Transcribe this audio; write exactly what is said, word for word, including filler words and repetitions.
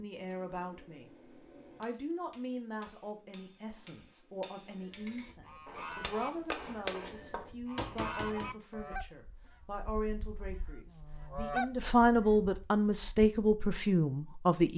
the air about me. I do not mean that of any essence or of any incense, but rather the smell which is suffused by Oriental furniture, by Oriental draperies, the indefinable but unmistakable perfume of the